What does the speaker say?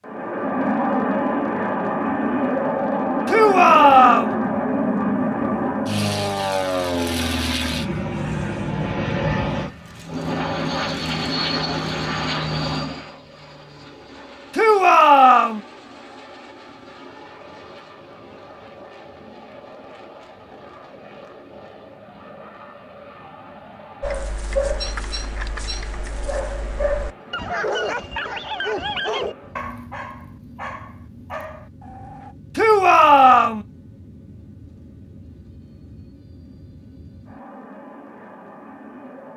(no speech)